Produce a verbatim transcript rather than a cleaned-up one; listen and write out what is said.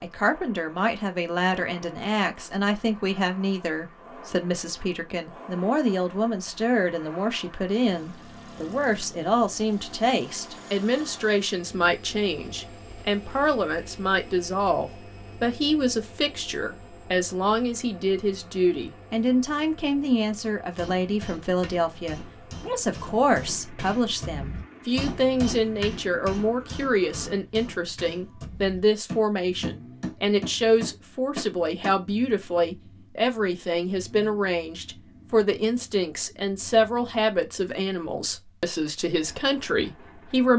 A carpenter might have a ladder and an axe, and I think we have neither, said Missus Peterkin. The more the old woman stirred and the more she put in, the worse it all seemed to taste. Administrations might change, and parliaments might dissolve, but he was a fixture as long as he did his duty. And in time came the answer of the lady from Philadelphia. Yes, of course. Publish them. Few things in nature are more curious and interesting than this formation, and it shows forcibly how beautifully everything has been arranged for the instincts and several habits of animals. To his country, he